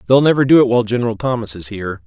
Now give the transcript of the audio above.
They'll never do it while General Thomas is here.